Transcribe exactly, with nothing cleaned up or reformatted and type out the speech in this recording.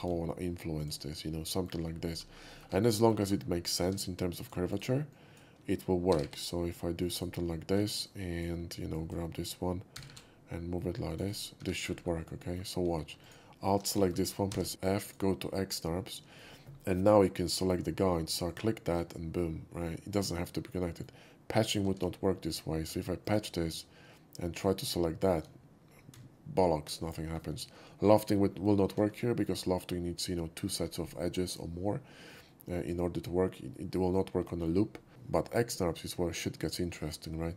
how I want to influence this, you know, something like this. And as long as it makes sense in terms of curvature, it will work. So if I do something like this and, you know, grab this one and move it like this, this should work, okay? So watch. I'll select this one, press F, go to X-Narps, and now you can select the guide. So I click that and boom, right? It doesn't have to be connected. Patching would not work this way. So if I patch this and try to select that, bollocks, nothing happens. Lofting will not work here because lofting needs, you know, two sets of edges or more uh, in order to work. It, it will not work on a loop. But X-Narps is where shit gets interesting, right?